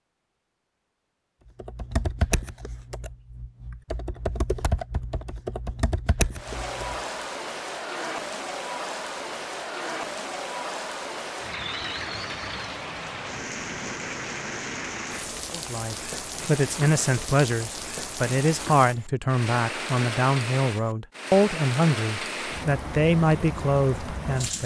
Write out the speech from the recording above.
Life, with its innocent pleasures, but it is hard to turn back on the downhill road, old and hungry, that they might be clothed and fed.